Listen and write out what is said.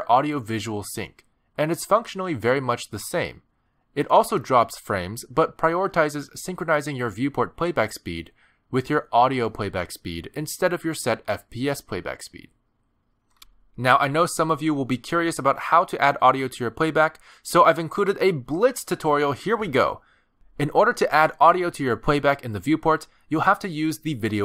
audio-visual sync, and it's functionally very much the same. It also drops frames, but prioritizes synchronizing your viewport playback speed with your audio playback speed instead of your set FPS playback speed. Now, I know some of you will be curious about how to add audio to your playback, so I've included a blitz tutorial. Here we go. In order to add audio to your playback in the viewport, you'll have to use the video